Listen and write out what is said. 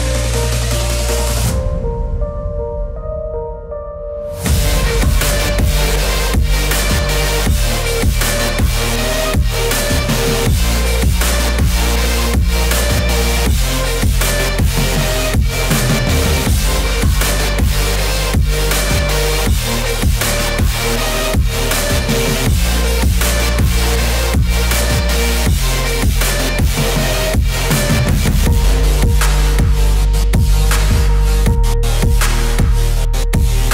(no speech)